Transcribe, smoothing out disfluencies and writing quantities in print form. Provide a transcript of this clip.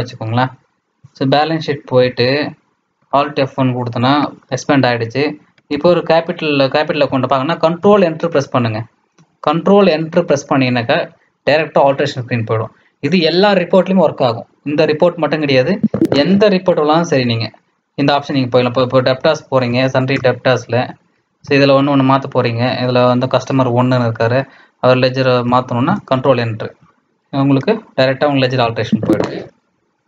வச்சுக்கோங்களேன். So balance sheet போயிட்டு Alt F1 கொடுத்தனா எக்ஸ்பேண்ட் ஆகிடுச்சு. இப்போ ஒரு கேபிட்டல் அக்கௌண்ட்டை பார்க்கணும்னா கண்ட்ரோல் என்ட்ரு ப்ரெஸ் பண்ணுங்கள். கண்ட்ரோல் என்ட்ரு ப்ரெஸ் பண்ணிங்கனாக்கா டேரெக்டாக ஆல்ட்ரேஷன் ஸ்க்ரீன் போயிடும். இது எல்லா ரிப்போர்ட்லையும் ஒர்க் ஆகும். இந்த ரிப்போர்ட் மட்டும் கிடையாது, எந்த ரிப்போர்ட் வேணாலும் சரி நீங்கள் இந்த ஆப்ஷன் நீங்கள் போயிடலாம். இப்போ டெப்டாஸ் போகிறீங்க, சன்ட்ரி டெப்டாஸில். ஸோ இதில் ஒன்று மாற்ற போகிறீங்க. இதில் வந்து கஸ்டமர் 1 இருக்கார், அவர் லெஜரை மாற்றணுன்னா கண்ட்ரோல் என்ட்ரு உங்களுக்கு டைரெக்டாக உங்கள் லெஜர் ஆல்ட்ரேஷன் போயிடும்.